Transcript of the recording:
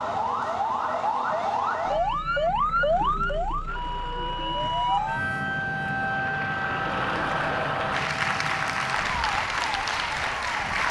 (no speech)